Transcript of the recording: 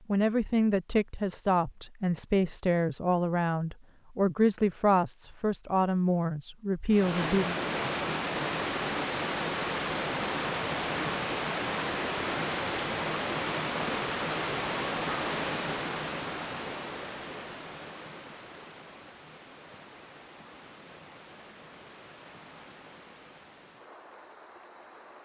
When everything that ticked has stopped, and space stares all around, or grisly frost's first autumn morns repeal the boot.